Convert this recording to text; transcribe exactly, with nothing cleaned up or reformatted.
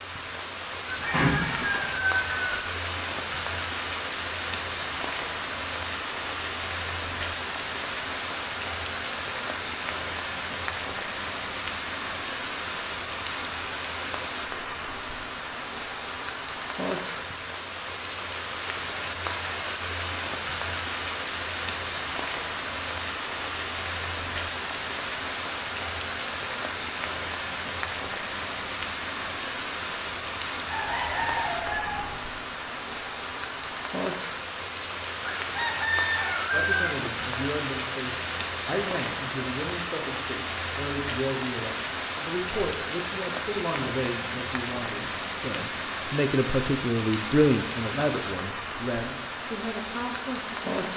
Вот. Вот. Representative of your administration, I rank into the women's suffrage states to urge your re-election. The report, which we have so long delayed as we wanted, said, to make it a particularly brilliant and elaborate one, read, to have a consequence. What?